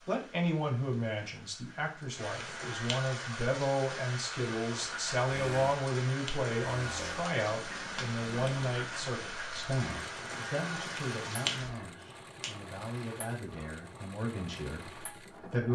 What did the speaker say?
Let anyone who imagines the actor's life is one of Bevo and Skittles sally along with a new play on its tryout in the one-night circuit. Stan, is that what you played at Mountain Arms in the Valley of Aberdare in Morganshire,